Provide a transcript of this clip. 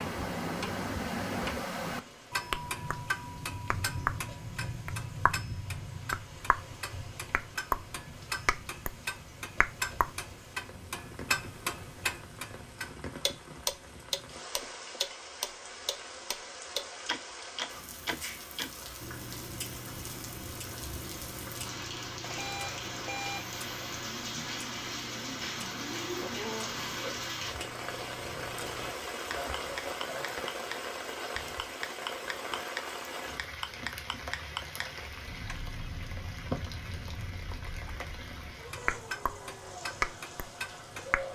(no speech)